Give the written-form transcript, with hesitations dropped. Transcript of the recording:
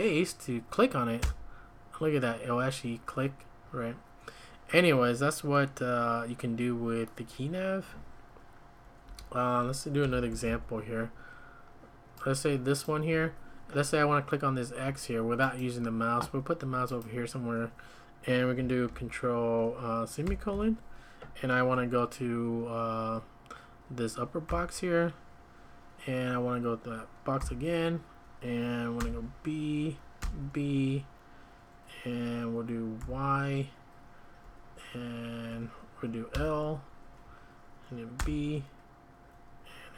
space to click on it. Look at that, it'll actually click, right? Anyways, that's what you can do with the key nav. Let's do another example here. Let's say this one here. Let's say I want to click on this X here without using the mouse. We'll put the mouse over here somewhere, and we can do Control semicolon, and I want to go to this upper box here, and I want to go to that box again, and I want to go B, and we'll do Y, and we'll do L, and then B,